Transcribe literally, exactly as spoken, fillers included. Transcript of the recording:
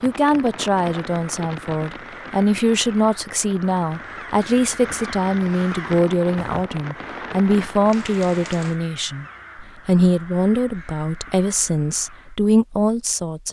You can but try, returned Sandford, and if you should not succeed now, at least fix the time you mean to go during the autumn, and be firm to your determination. And he had wandered about ever since, doing all sorts